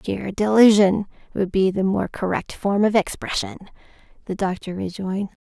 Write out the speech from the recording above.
Your delusion would be the more correct form of expression, the doctor rejoined.